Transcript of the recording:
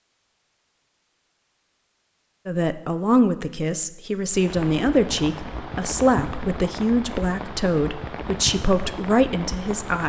so that, along with the kiss, he received on the other cheek a slap with the huge black toad, which she poked right into his eye.